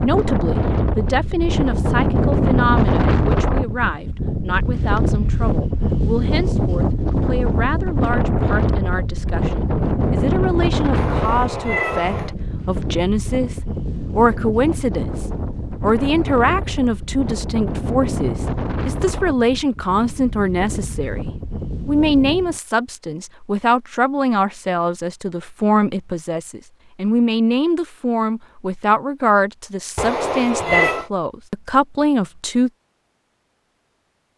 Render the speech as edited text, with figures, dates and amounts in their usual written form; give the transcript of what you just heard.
Notably, the definition of psychical phenomena at which we arrived, not without some trouble, will henceforth play a rather large part in our discussion. Is it a relation of cause to effect, of genesis, or a coincidence, or the interaction of two distinct forces? Is this relation constant or necessary? We may name a substance without troubling ourselves as to the form it possesses, and we may name the form without regard to the substance that it clothes. The coupling of two